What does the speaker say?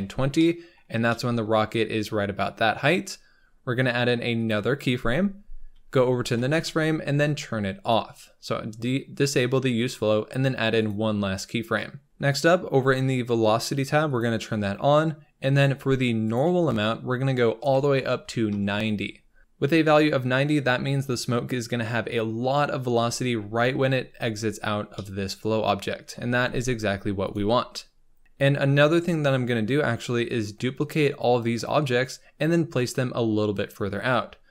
20, and that's when the rocket is right about that height. We're going to add in another keyframe, go over to the next frame, and then turn it off. So disable the use flow and then add in one last keyframe. Next up, over in the velocity tab, we're going to turn that on. And then for the normal amount, we're going to go all the way up to 90. With a value of 90, that means the smoke is going to have a lot of velocity right when it exits out of this flow object. And that is exactly what we want. And another thing that I'm going to do actually is duplicate all of these objects and then place them a little bit further out.